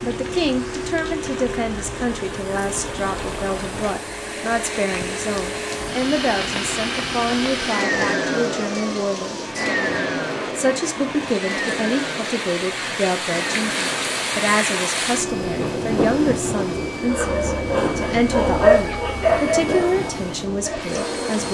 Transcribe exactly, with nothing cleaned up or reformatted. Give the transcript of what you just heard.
But the king, determined to defend his country to the last drop of Belgian blood, not sparing his own, and the Belgians sent the following reply back to the German warlord. Such as would be given to any cultivated, well-bred gentleman, but as it was customary for younger sons of princes to enter the army, particular attention was paid, as